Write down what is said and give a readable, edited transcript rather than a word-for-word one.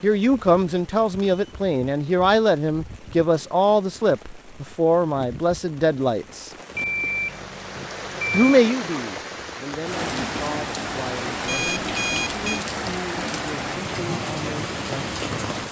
Here you comes and tells me of it plain, and here I let him give us all the slip before my blessed deadlights. Who may you be? And then as he saw Squire's letter, he seemed to give something almost like